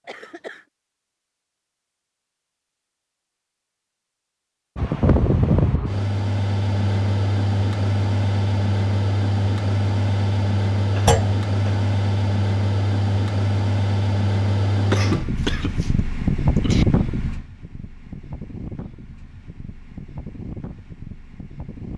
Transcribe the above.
(no speech)